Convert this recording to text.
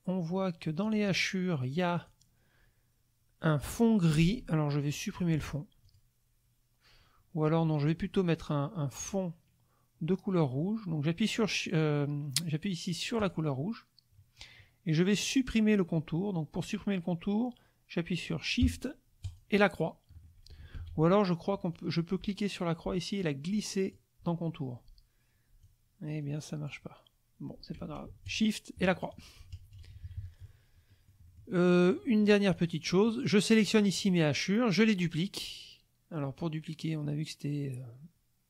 on voit que dans les hachures, il y a un fond gris. Alors je vais supprimer le fond. Ou alors non, je vais plutôt mettre un fond de couleur rouge. Donc j'appuie ici sur la couleur rouge. Et je vais supprimer le contour. Donc pour supprimer le contour, j'appuie sur Shift et la croix. Ou alors je crois je peux cliquer sur la croix ici et la glisser dans le contour. Eh bien ça marche pas. Bon, c'est pas grave. Shift et la croix. Une dernière petite chose. Je sélectionne ici mes hachures, je les duplique. Alors pour dupliquer, on a vu que c'était